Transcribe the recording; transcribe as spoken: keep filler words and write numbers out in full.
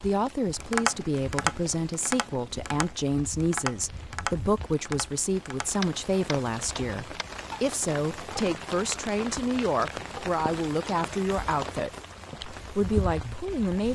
The author is pleased to be able to present a sequel to Aunt Jane's Nieces, the book which was received with so much favor last year. If so, take first train to New York, where I will look after your outfit. Would be like pulling a maid